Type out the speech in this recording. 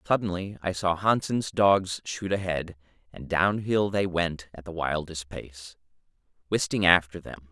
Suddenly, I saw Hansen's dogs shoot ahead, and downhill they went at the wildest pace, whisking after them.